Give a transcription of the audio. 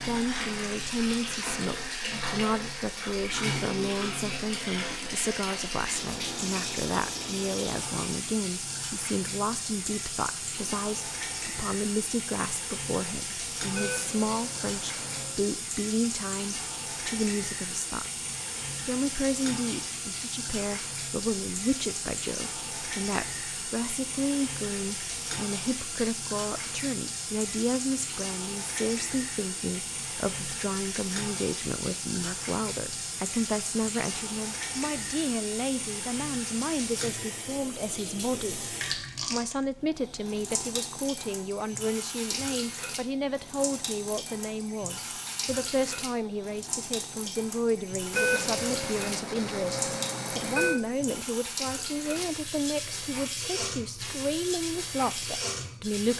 One can wait 10 minutes and smoke, an odd recreation for a man suffering from the cigars of last night, and after that, nearly as long again. He seemed lost in deep thought, his eyes upon the misty grass before him, and his small French boot beating time to the music of his thoughts. Family prayers indeed, and such a pair were women witches, by Jove, and that rascally groom and a hypocritical attorney. The idea of Miss Brandon seriously thinking of withdrawing from her engagement with Mark Wilder, I confess, never entered him. My dear lady, the man's mind is as deformed as his body. My son admitted to me that he was courting you under an assumed name, but he never told me what the name was. For the first time he raised his head from his embroidery with a sudden appearance of interest. At one moment he would frighten you, and at the next he would set you screaming with laughter. To me, look